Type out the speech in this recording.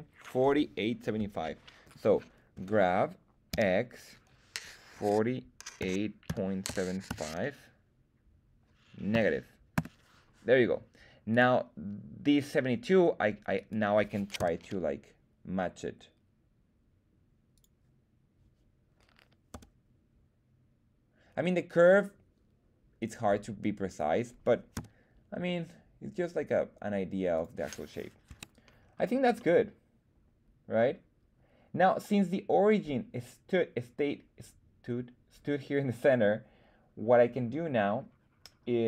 48.75. So graph x 48.75 negative. There you go. Now this 72, now I can try to like match it. I mean, the curve, it's hard to be precise, but I mean, it's just like an idea of the actual shape. I think that's good, right? Now, since the origin stood here in the center, what I can do now